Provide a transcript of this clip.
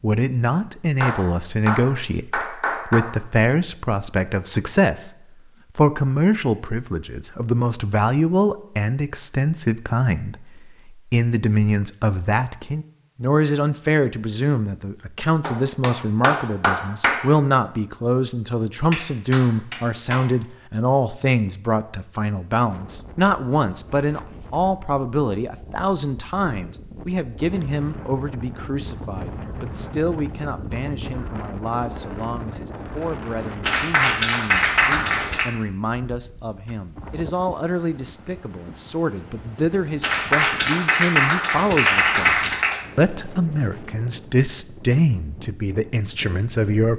would it not enable us to negotiate, with the fairest prospect of success, for commercial privileges of the most valuable and extensive kind in the dominions of that kingdom? Nor is it unfair to presume that the accounts of this most remarkable business will not be closed until the trumps of doom are sounded and all things brought to final balance. Not once, but in all probability 1,000 times, we have given him over to be crucified, but still we cannot banish him from our lives so long as his poor brethren sing his name in the streets and remind us of him. It is all utterly despicable and sordid, but thither his quest leads him and he follows the quest. Let Americans disdain to be the instruments of your